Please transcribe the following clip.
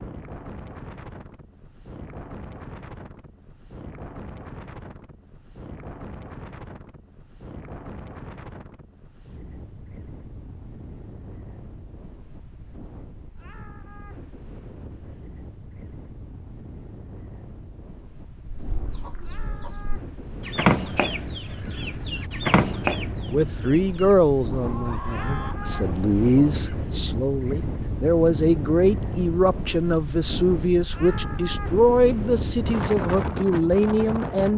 With 3 girls on my hands, said Louise, slowly, there was a great eruption of Vesuvius which destroyed the cities of Herculaneum and